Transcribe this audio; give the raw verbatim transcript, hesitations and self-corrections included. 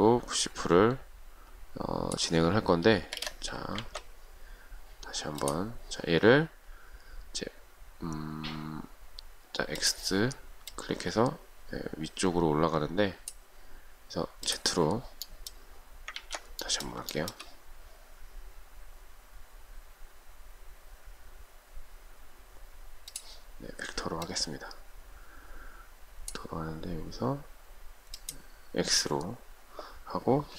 푸시풀을 어, 진행을 할 건데, 자 다시 한번, 자 얘를 이제 음, 자 X 클릭해서 네, 위쪽으로 올라가는데, 그래서 Z로 다시 한번 할게요. 네, 벡터로 하겠습니다. 벡터로 하는데 여기서 X로 하고